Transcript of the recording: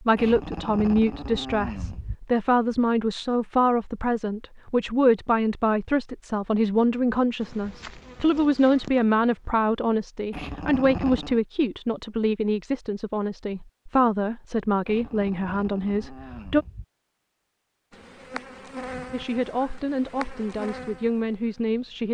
Maggie looked at Tom in mute distress. Their father's mind was so far off the present, which would, by and by, thrust itself on his wandering consciousness. Tulliver was known to be a man of proud honesty, and Wakem was too acute not to believe in the existence of honesty. "Father," said Maggie, laying her hand on his, "don't..." She had often and often danced with young men whose names she had